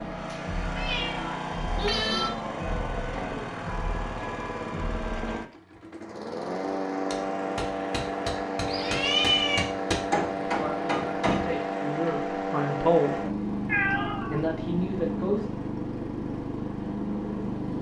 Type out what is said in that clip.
And that he knew that ghost